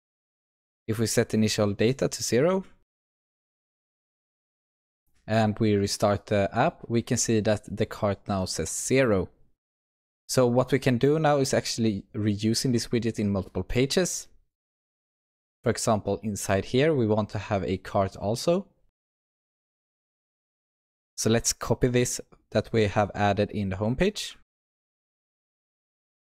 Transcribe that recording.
if we set initial data to 0 and we restart the app, we can see that the cart now says 0. So what we can do now is actually reusing this widget in multiple pages. For example, inside here, we want to have a cart also. So let's copy this that we have added in the homepage.